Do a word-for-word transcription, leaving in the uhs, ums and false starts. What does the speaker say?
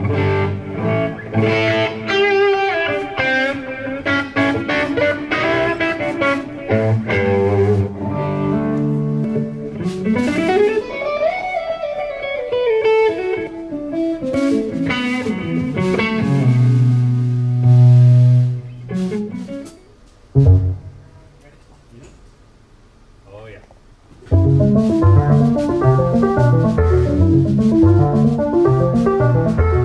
(no speech)